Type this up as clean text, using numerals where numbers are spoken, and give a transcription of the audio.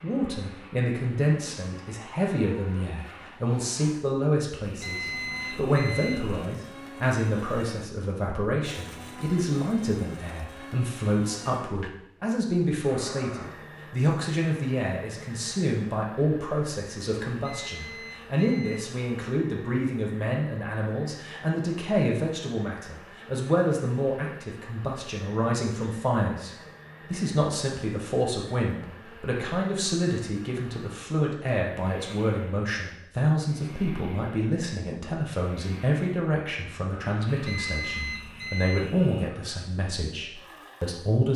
Water in the condensed state is heavier than the air and will seek the lowest places, but when vaporized, as in the process of evaporation, it is lighter than air and floats upward. As has been before stated, the oxygen of the air is consumed by all processes of combustion, and in this we include the breathing of men and animals and the decay of vegetable matter, as well as the more active combustion arising from fires. This is not simply the force of wind, but a kind of solidity given to the fluid air by its whirling motion. Thousands of people might be listening at telephones in every direction from the transmitting station, and they would all get the same message.